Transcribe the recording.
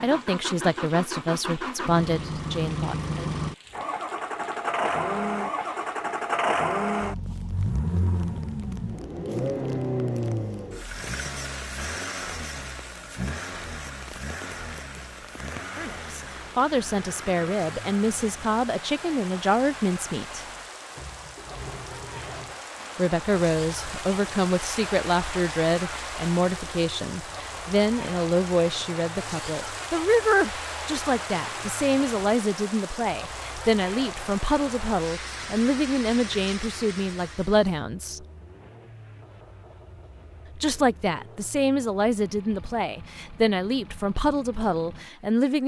I don't think she's like the rest of us, responded Jane thoughtfully. Father sent a spare rib, and Mrs. Cobb a chicken and a jar of mincemeat. Rebecca rose, overcome with secret laughter, dread, and mortification. Then, in a low voice, she read the couplet. "The river!" Just like that, the same as Eliza did in the play. Then I leaped from puddle to puddle, and Living and Emma Jane pursued me like the bloodhounds. Just like that, the same as Eliza did in the play. Then I leaped from puddle to puddle, and Living